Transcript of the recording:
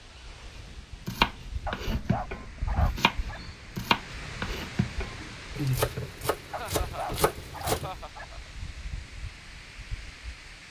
(no speech)